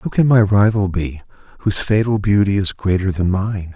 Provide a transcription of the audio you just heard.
Who can my rival be, whose fatal beauty is greater than mine?